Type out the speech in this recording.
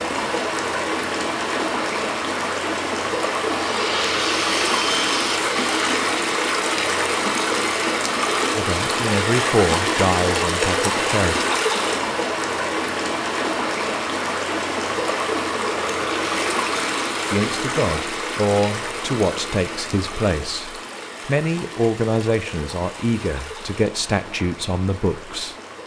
In every 4 dies on public ferry. Links to God, or to what takes his place. Many organisations are eager to get statutes on the books.